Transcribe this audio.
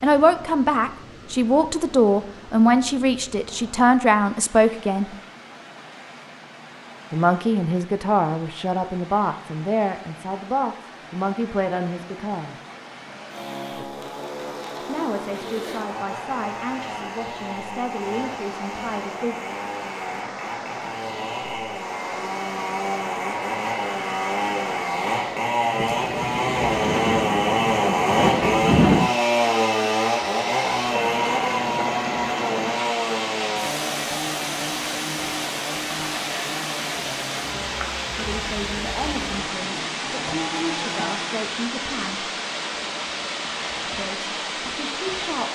and I won't come back." She walked to the door, and when she reached it, she turned round and spoke again. The monkey and his guitar were shut up in the box, and there, inside the box, the monkey played on his guitar. Now, as they stood side by side, anxiously watching the steadily increasing tide of business, straight from Japan. It was too sharp